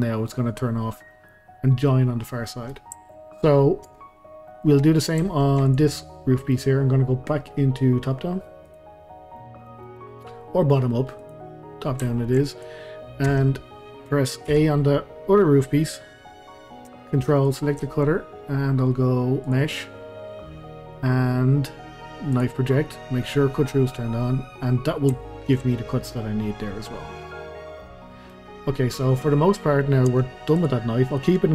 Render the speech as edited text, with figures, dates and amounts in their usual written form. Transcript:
Now it's going to turn off and join on the far side. So we'll do the same on this roof piece here. I'm going to go back into top down, or bottom up, top down it is, and press A on the other roof piece, control, select the cutter, and I'll go mesh and knife project, make sure cut through is turned on, and that will give me the cuts that I need there as well. Okay, so for the most part now we're done with that knife. I'll keep it